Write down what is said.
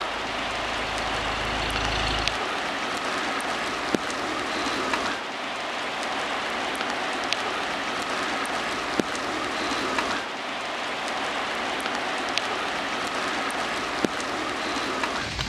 (no speech)